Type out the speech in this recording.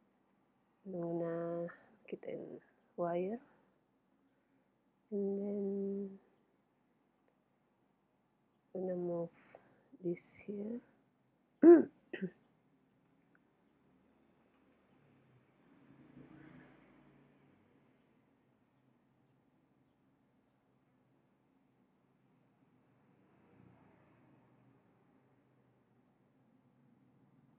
Luna kitten wire, and then I'm gonna move this here.